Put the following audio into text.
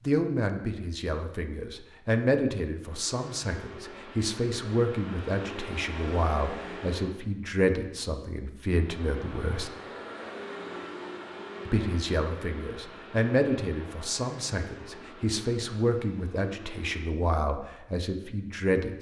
The old man bit his yellow fingers and meditated for some seconds, his face working with agitation the while, as if he dreaded something and feared to know the worst. Bit his yellow fingers and meditated for some seconds, his face working with agitation the while, as if he dreaded